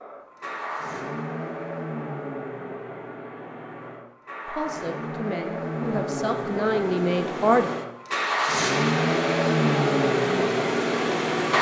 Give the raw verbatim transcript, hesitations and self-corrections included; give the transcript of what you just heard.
Also to men who have self-denyingly made art.